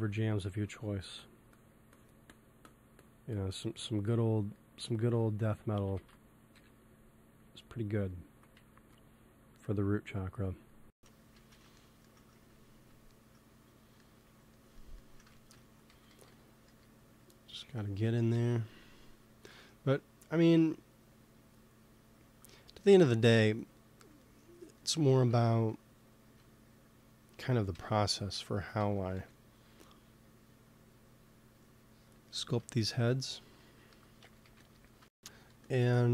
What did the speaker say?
jams of your choice. You know, some good old death metal. It's pretty good for the root chakra. Just gotta get in there. But I mean, at the end of the day, it's more about kind of the process for how I sculpt these heads. And